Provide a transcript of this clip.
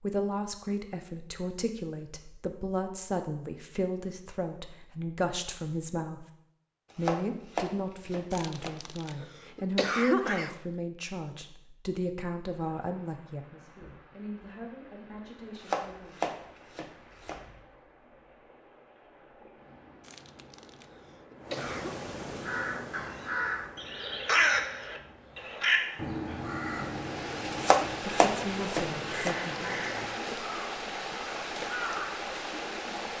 With a last great effort to articulate, the blood suddenly filled his throat and gushed from his mouth. Miriam did not feel bound to reply, and her ill health remained charged to the account of our unlucky atmosphere, and in the hurry and agitation of emotion. It fits me nothing, said he.